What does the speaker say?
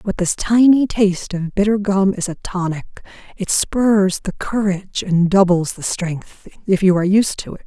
with this tiny taste of bitter gum as a tonic. It spurs the courage and doubles the strength if you are used to it.